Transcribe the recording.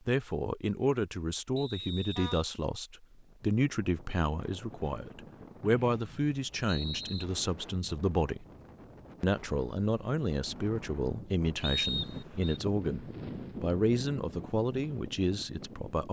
Therefore, in order to restore the humidity thus lost, the nutritive power is required, whereby the food is changed into the substance of the body. Natural and not only a spiritual immutation in its organ, by reason of the quality which is its proper